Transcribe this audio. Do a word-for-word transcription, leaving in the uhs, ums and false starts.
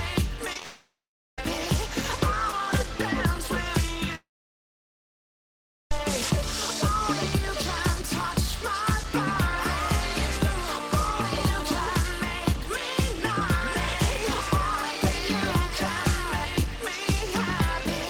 (no speech)